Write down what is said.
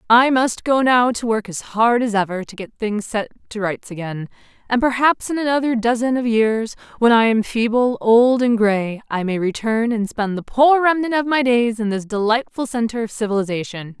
I must go now to work as hard as ever to get things set to rights again, and perhaps in another dozen of years, when I am feeble, old, and gray, I may return and spend the poor remnant of my days in this delightful center of civilization.